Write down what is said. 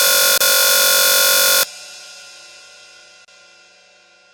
(no speech)